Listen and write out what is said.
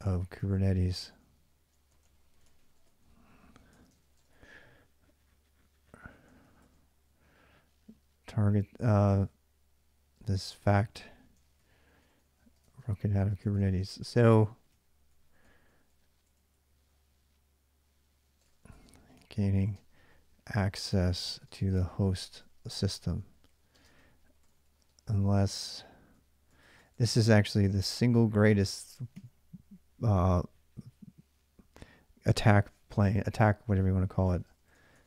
of Kubernetes. Target this fact broken out of Kubernetes. So gaining access to the host system, unless this is actually the single greatest attack, whatever you want to call it,